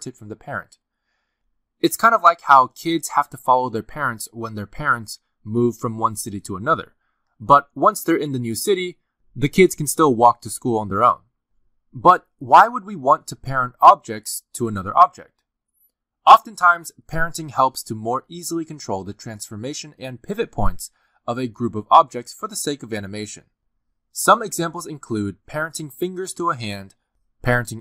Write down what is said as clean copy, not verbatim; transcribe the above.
opposite from the parent. It's kind of like how kids have to follow their parents when their parents move from one city to another. But once they're in the new city, the kids can still walk to school on their own. But why would we want to parent objects to another object? Oftentimes, parenting helps to more easily control the transformation and pivot points of a group of objects for the sake of animation. Some examples include parenting fingers to a hand, parenting